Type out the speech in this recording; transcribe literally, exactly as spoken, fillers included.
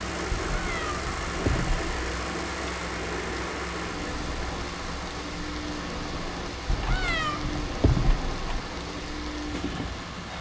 (no speech)